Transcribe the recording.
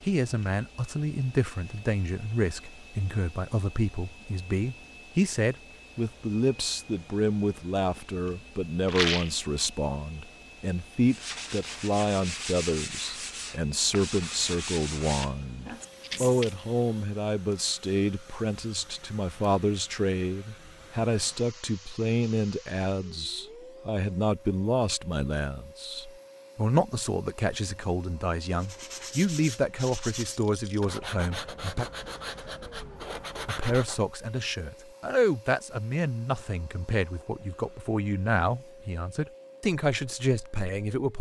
He is a man utterly indifferent to danger and risk incurred by other people, is B. He said, "With the lips that brim with laughter but never once respond, and feet that fly on feathers, and serpent-circled wand. Oh, at home had I but stayed prenticed to my father's trade, had I stuck to plain and adze, I had not been lost, my lads." Well, not the sort that catches a cold and dies young. You leave that cooperative stores of yours at home and pack a pair of socks and a shirt. "Oh, that's a mere nothing compared with what you've got before you now," he answered. "I think I should suggest paying if it were possible.